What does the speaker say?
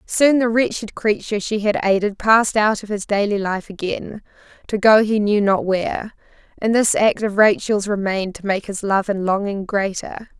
Soon the wretched creature she had aided passed out of his daily life again, to go he knew not where, and this act of Rachel's remained to make his love and longing greater.